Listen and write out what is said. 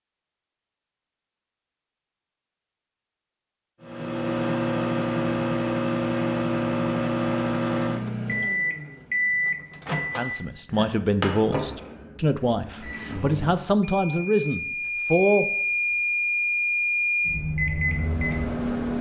Handsomest might have been divorced, wife, but it has sometimes arisen for